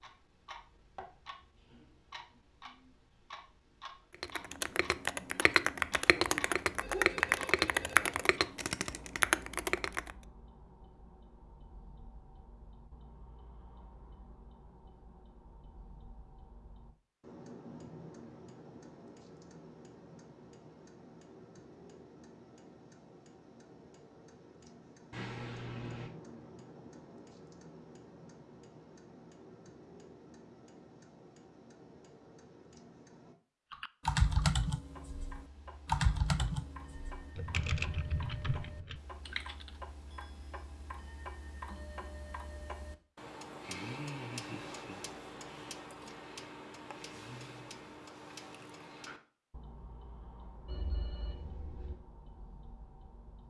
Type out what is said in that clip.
(no speech)